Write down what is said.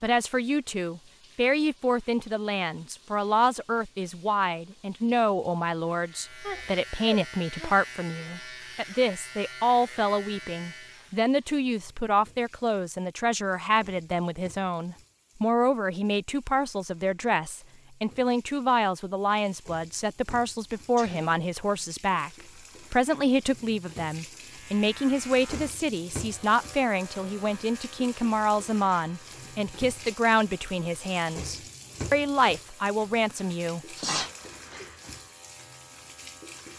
But as for you two, fare ye forth into the lands, for Allah's earth is wide, and know, O my lords, that it paineth me to part from you." At this they all fell a-weeping. Then the two youths put off their clothes, and the treasurer habited them with his own. Moreover, he made 2 parcels of their dress, and filling 2 vials with the lion's blood, set the parcels before him on his horse's back. Presently he took leave of them, and making his way to the city, ceased not faring till he went into King Kamar al-Zaman, and kissed the ground between his hands. "For very life I will ransom you."